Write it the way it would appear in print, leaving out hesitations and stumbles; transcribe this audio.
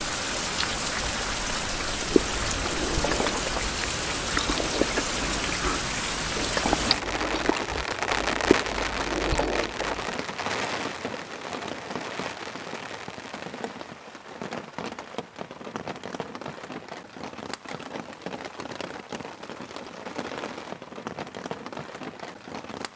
(no speech)